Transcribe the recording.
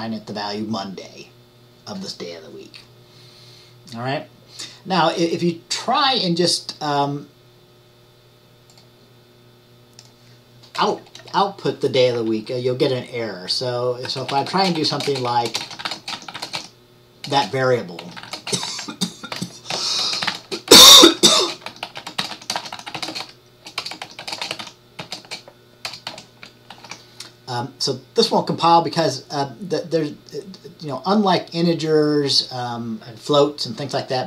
at the value Monday of this day of the week. All right. Now, if you try and just output the day of the week, you'll get an error. So if I try and do something like that variable, so this won't compile because there's, unlike integers and floats and things like that,